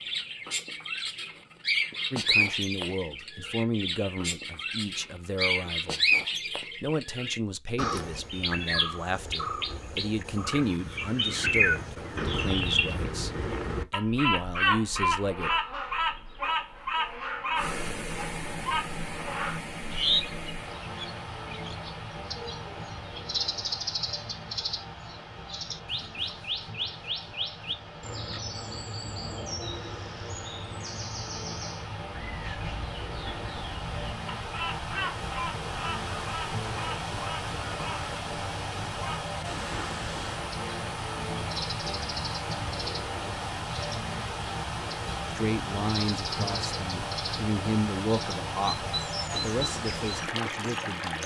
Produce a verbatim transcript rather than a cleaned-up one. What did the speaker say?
Every country in the world informing the government of each of their arrival. No attention was paid to this beyond that of laughter, but he had continued, undisturbed, to claim his rights, and meanwhile use his legate. Straight lines across them, giving him the look of a hawk. The rest of the face contradicted them,